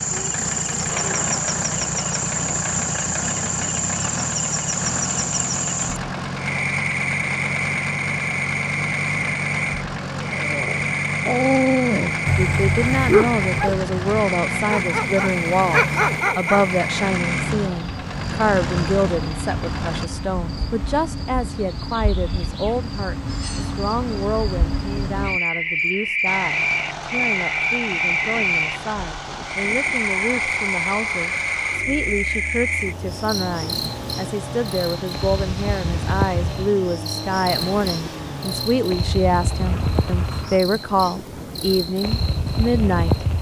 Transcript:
They did not know that there was a world outside this glittering wall, above that shining ceiling, carved and gilded and set with precious stones. But just as he had quieted his old heart, a strong whirlwind came down out of the blue sky, tearing up trees and throwing them aside, and lifting the roofs from the houses. Sweetly she curtsied to Sunrise, as he stood there with his golden hair and his eyes blue as the sky at morning, and sweetly she asked him. And they were called Evening, Midnight,